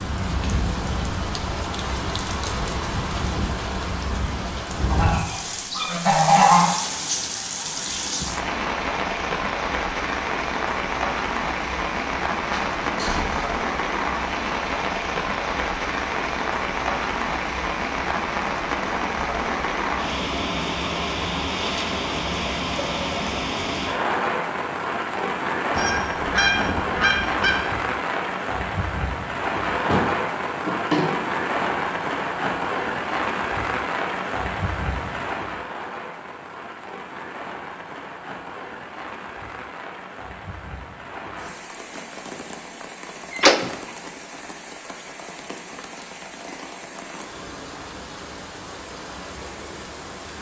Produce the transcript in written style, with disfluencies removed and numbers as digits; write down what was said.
(no speech)